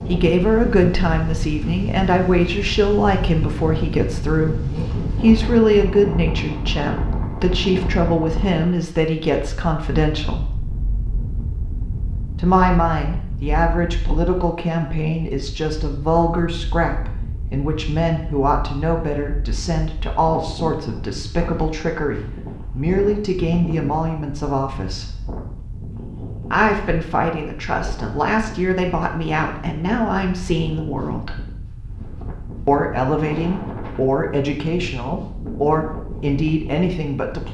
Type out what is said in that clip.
He gave her a good time this evening, and I wager she'll like him before he gets through. He's really a good-natured chap. The chief trouble with him is that he gets confidential. To my mind, the average political campaign is just a vulgar scrap in which men who ought to know better descend to all sorts of despicable trickery, merely to gain the emoluments of office. I've been fighting the trust, and last year they bought me out, and now I'm seeing the world. Or elevating, or educational, or indeed anything but diplomatic.